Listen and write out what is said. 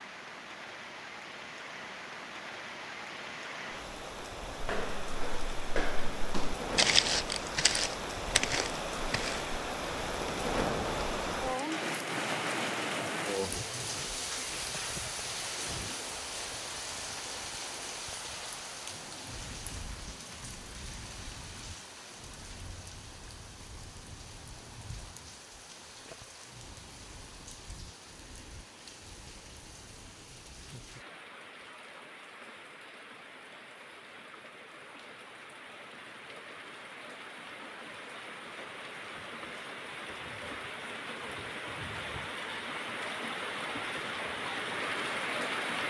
(no speech)